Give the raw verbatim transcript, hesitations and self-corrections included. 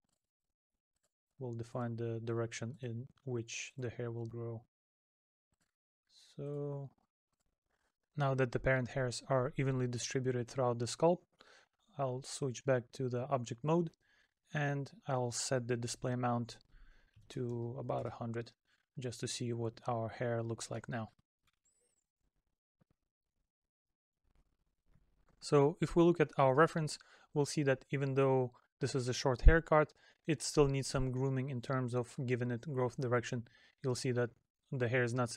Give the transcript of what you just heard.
will define the direction in which the hair will grow. So now that the parent hairs are evenly distributed throughout the scalp, I'll switch back to the object mode and I'll set the display amount to about one hundred just to see what our hair looks like now. So if we look at our reference, we'll see that even though this is a short haircut, it still needs some grooming in terms of giving it growth direction. You'll see that the hair is not